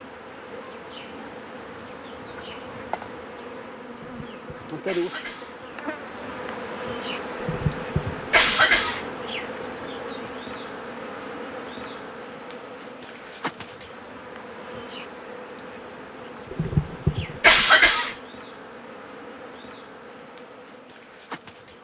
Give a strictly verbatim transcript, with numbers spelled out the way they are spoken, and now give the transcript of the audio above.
Torterus.